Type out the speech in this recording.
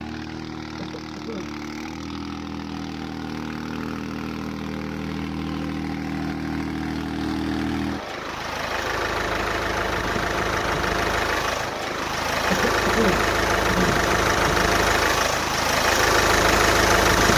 (no speech)